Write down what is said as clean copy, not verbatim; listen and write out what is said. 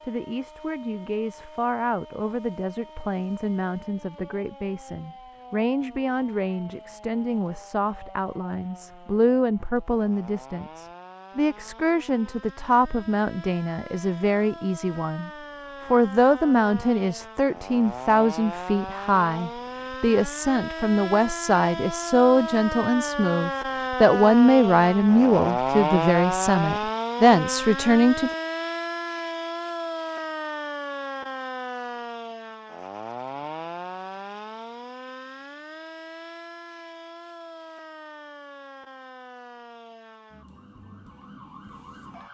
To the eastward you gaze far out over the desert plains and mountains of the Great Basin, range beyond range extending with soft outlines, blue and purple in the distance. The excursion to the top of Mount Dana is a very easy one, for though the mountain is 13,000 feet high, the ascent from the west side is so gentle and smooth that one may ride a mule to the very summit. Thence, returning to